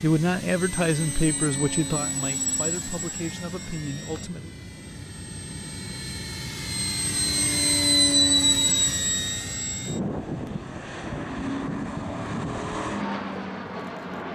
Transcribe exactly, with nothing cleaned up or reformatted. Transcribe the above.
He would not advertise in papers which he thought might, by their publication of opinion, ultimately